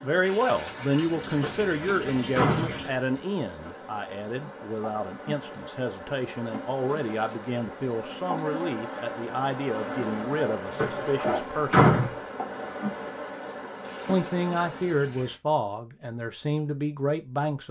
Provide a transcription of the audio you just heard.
Very well. Then you will consider your engagement at an end, I added, without an instant's hesitation, and already I began to feel some relief at the idea of getting rid of a suspicious person. The only thing I feared was fog, and there seemed to be great banks